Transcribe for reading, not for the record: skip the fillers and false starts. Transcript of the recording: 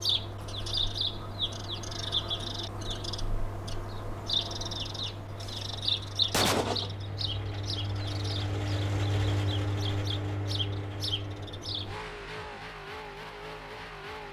(no speech)